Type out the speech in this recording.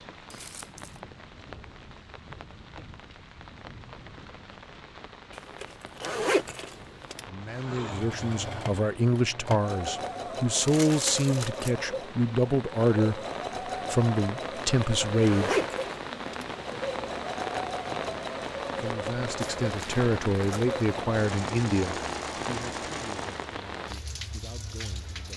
Manly versions of our English tars, whose souls seem to catch redoubled ardor from the tempest's rage. From the vast extent of territory lately acquired in India,